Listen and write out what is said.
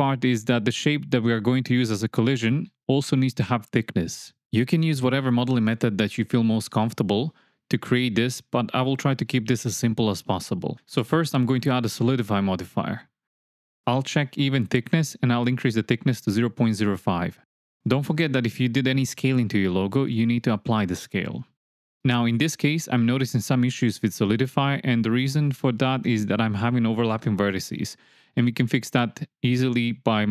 part is that the shape that we are going to use as a collision also needs to have thickness. You can use whatever modeling method that you feel most comfortable to create this, but I will try to keep this as simple as possible. So first I'm going to add a solidify modifier. I'll check even thickness and I'll increase the thickness to 0.05. Don't forget that if you did any scaling to your logo, you need to apply the scale. Now in this case, I'm noticing some issues with solidify, and the reason for that is that I'm having overlapping vertices, and we can fix that easily by